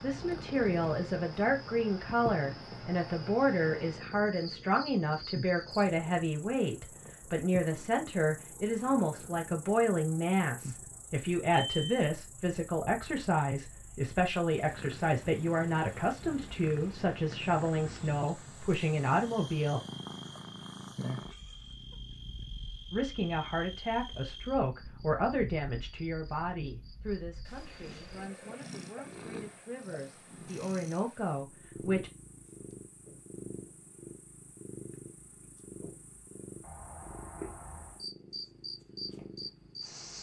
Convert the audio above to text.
This material is of a dark green color, and at the border is hard and strong enough to bear quite a heavy weight, but near the center it is almost like a boiling mass. If you add to this physical exercise, especially exercise that you are not accustomed to, such as shoveling snow, pushing an automobile, risking a heart attack, a stroke, or other damage to your body. Through this country runs one of the world's greatest rivers, the Orinoco, which